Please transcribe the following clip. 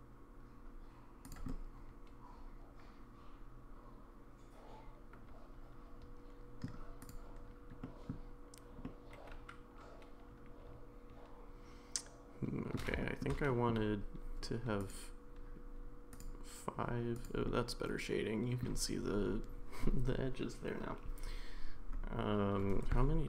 Okay, I think I wanted to have 5. Oh, that's better shading. You can see the edges there now. How many